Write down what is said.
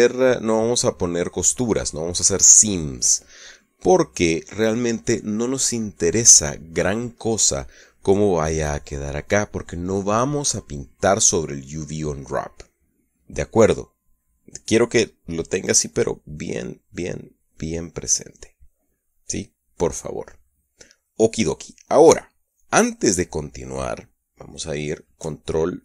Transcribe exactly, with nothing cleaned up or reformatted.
no vamos a poner costuras, no vamos a hacer seams, porque realmente no nos interesa gran cosa cómo vaya a quedar acá, porque no vamos a pintar sobre el U V on wrap. ¿De acuerdo? Quiero que lo tenga así, pero bien, bien, bien presente. ¿Sí? Por favor. Okidoki. Ahora, antes de continuar, vamos a ir control